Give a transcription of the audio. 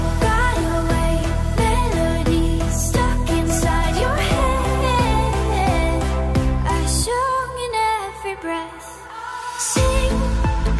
(no speech)